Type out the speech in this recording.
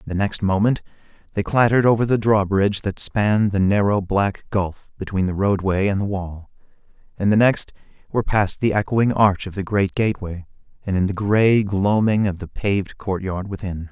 The next moment, they clattered over the drawbridge that spanned the narrow black gulf between the roadway and the wall, and the next were past the echoing arch of the great gateway, and in the gray gloaming of the paved courtyard within.